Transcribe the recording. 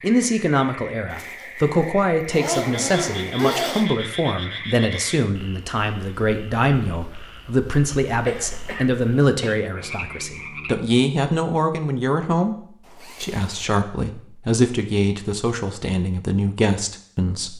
In this economical era, the kokwai takes of necessity a much humbler form than it assumed in the time of the great daimyo, of the princely abbots, and of the military aristocracy. Don't ye have no organ when you're at home? She asked sharply, as if to gauge the social standing of the new guest.